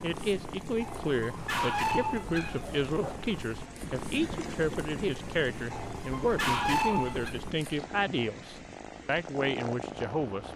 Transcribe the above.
It is equally clear that the different groups of Israel's teachers have each interpreted his character and work in keeping with their distinctive ideals. The exact way in which Jehovah